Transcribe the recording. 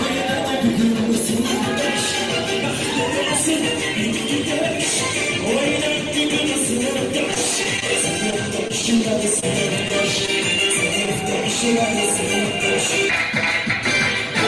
(no speech)